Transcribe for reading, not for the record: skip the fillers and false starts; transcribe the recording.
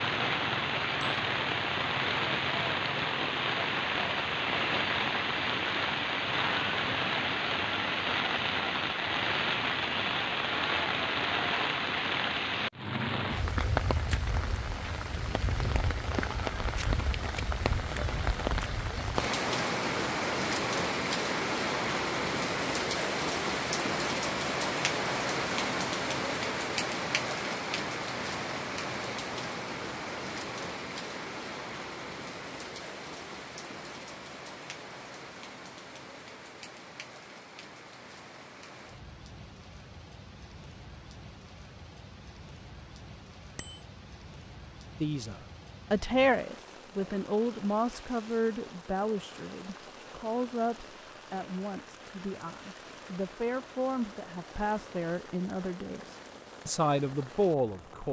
These are a terrace with an old moss-covered balustrade calls up at once to the eye the fair forms that have passed there in other days. Side of the ball, of course.